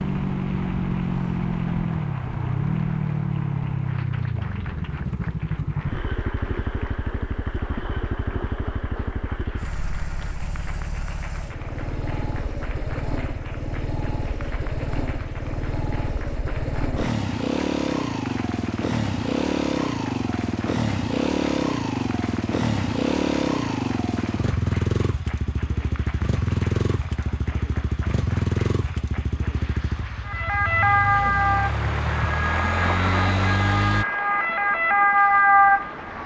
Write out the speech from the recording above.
(no speech)